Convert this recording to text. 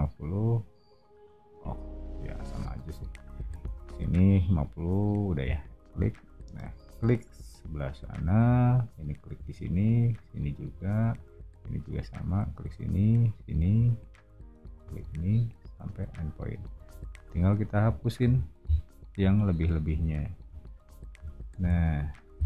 50. Oh ya sama aja sih, sini 50 udah ya, klik. Nah klik sebelah sana, ini klik di sini, sini juga sama, klik sini, klik ini sampai endpoint. Tinggal kita hapusin yang lebih-lebihnya. Nah